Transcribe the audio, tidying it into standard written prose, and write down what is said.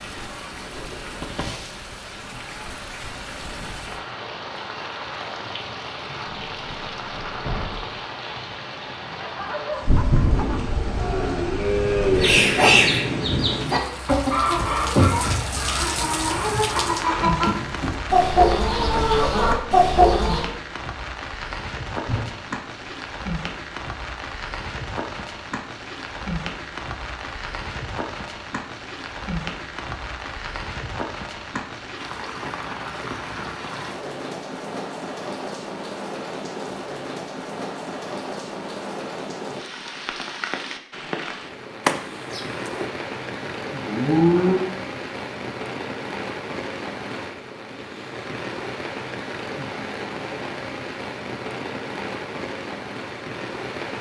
(no speech)